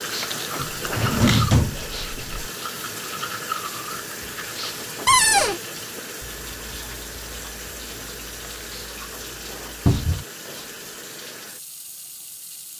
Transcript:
(no speech)